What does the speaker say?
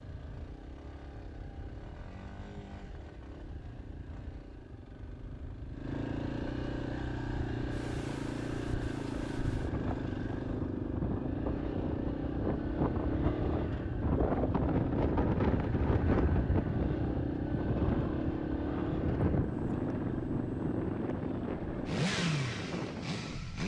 (no speech)